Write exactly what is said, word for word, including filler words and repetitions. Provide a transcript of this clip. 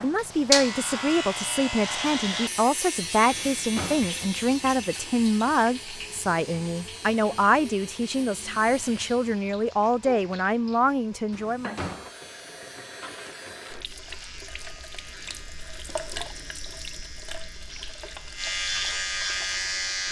It must be very disagreeable to sleep in a tent and eat all sorts of bad-tasting things and drink out of the tin mug, sighed Amy. I know I do, teaching those tiresome children nearly all day when I'm longing to enjoy my...